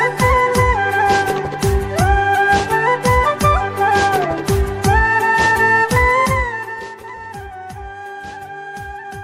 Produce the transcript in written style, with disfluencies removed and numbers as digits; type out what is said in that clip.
(no speech)